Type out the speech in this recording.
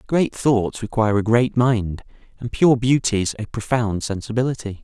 Great thoughts require a great mind, and pure beauties a profound sensibility.